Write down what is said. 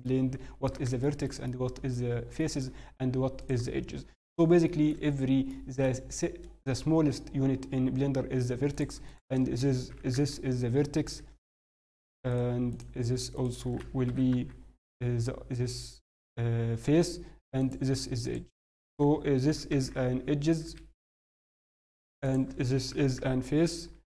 blend what is the vertex and what is the faces and what is the edges. So basically the smallest unit in Blender is the vertex, and this is the vertex, and this also will be this face, and this is the edge. So this is an edges, and this is an face,